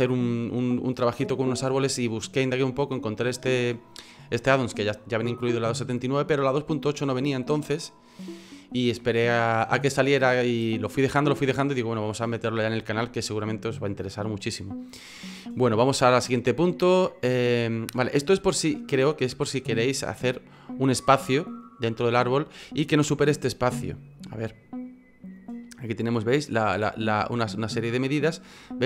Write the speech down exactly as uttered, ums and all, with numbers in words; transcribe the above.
hacer un, un, un trabajito con unos árboles y busqué, indagué un poco, encontré este, este addons que ya, ya venía incluido en la dos punto setenta y nueve, pero la dos punto ocho no venía entonces. Y esperé a, a que saliera y lo fui dejando, lo fui dejando y digo, bueno, vamos a meterlo ya en el canal que seguramente os va a interesar muchísimo. Bueno, vamos al siguiente punto. Eh, vale, esto es por si, creo que es por si queréis hacer un espacio dentro del árbol y que no supere este espacio. A ver, aquí tenemos, ¿veis? La, la, la, una, una serie de medidas. ¿Veis?